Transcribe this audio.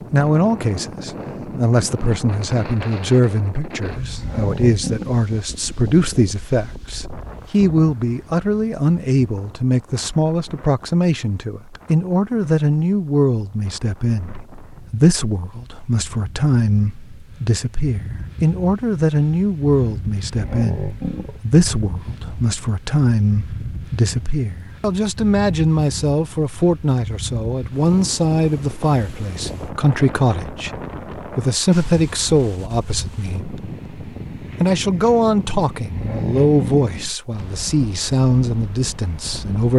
Now, in all cases, unless the person has happened to observe in pictures how it is that artists produce these effects, he will be utterly unable to make the smallest approximation to it. In order that a new world may step in, this world must for a time disappear. In order that a new world may step in, this world must for a time disappear. I'll just imagine myself for a fortnight or so at one side of the fireplace, country cottage, with a sympathetic soul opposite me. And I shall go on talking in a low voice while the sea sounds in the distance and over